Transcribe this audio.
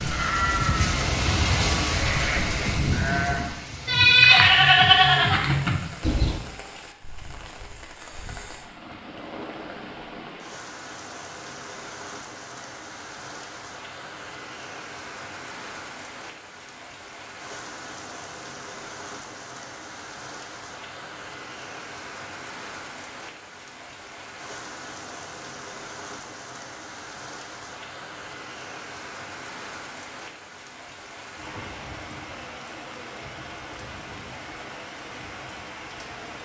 (no speech)